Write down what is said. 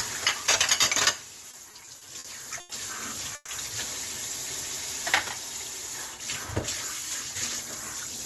(no speech)